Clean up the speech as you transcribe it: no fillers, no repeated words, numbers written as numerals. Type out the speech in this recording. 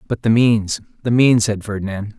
But the means, said Ferdinand.